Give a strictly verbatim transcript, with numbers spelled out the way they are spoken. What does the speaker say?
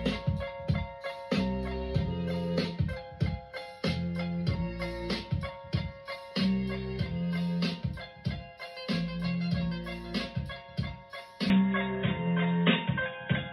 (no speech)